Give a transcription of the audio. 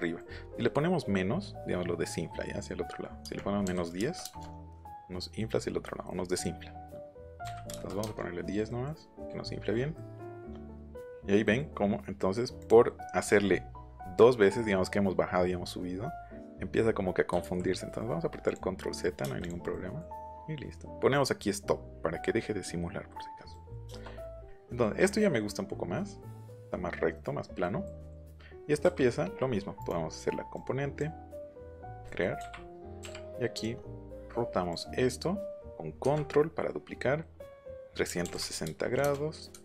arriba. Si le ponemos menos, digamos, lo desinfla ya hacia el otro lado. Si le ponemos menos 10, nos infla hacia el otro lado, nos desinfla. Entonces vamos a ponerle 10 nomás, que nos infle bien. Y ahí ven cómo, entonces, por hacerle 2 veces, digamos que hemos bajado y hemos subido, empieza como que a confundirse. Entonces vamos a apretar Control Z, no hay ningún problema. Y listo. Ponemos aquí Stop, para que deje de simular, por si acaso. Entonces, esto ya me gusta un poco más. Está más recto, más plano. Y esta pieza, lo mismo. Podemos hacer la componente, crear. Y aquí rotamos esto con Control para duplicar. 360 grados.